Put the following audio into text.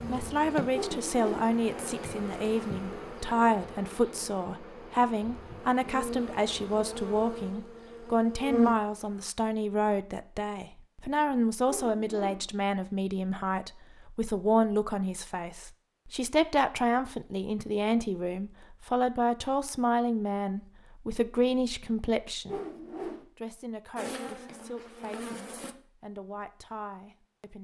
Maslova reached her cell only at 6 in the evening, tired and footsore, having, unaccustomed as she was to walking, gone 10 miles on the stony road that day. Panarin was also a middle-aged man of medium height, with a worn look on his face. She stepped out triumphantly into the ante-room, followed by a tall smiling man with a greenish complexion, dressed in a coat with silk facings and a white tie.